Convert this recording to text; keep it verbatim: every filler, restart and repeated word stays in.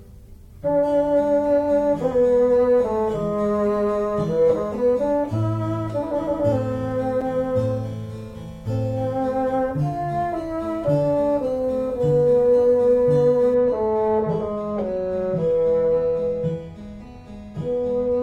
(no speech)